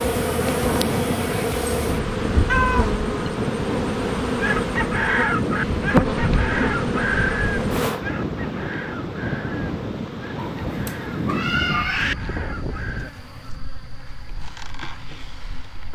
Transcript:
(no speech)